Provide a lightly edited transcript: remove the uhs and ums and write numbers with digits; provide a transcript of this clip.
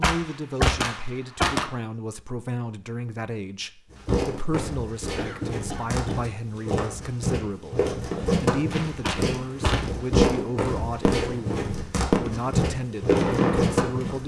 Only the devotion paid to the crown was profound during that age. The personal respect inspired by Henry was considerable, and even the terrors with which he overawed everyone were not attended with considerable